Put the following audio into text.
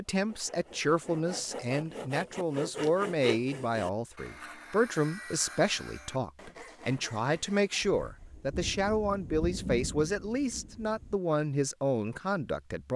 Attempts at cheerfulness and naturalness were made by all three. Bertram especially talked, and tried to make sure that the shadow on Billy's face was at least not the one his own conduct had brought.